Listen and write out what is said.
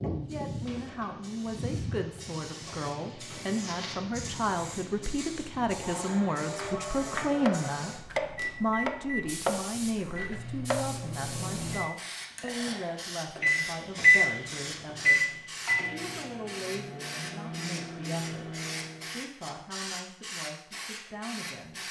Yet Lena Houghton was a good sort of girl, and had from her childhood repeated the catechism words which proclaim that my duty to my neighbor is to love him as myself, a read lesson by a very great effort. She was a little lazy and not make the effort. She thought how nice it was to sit down again,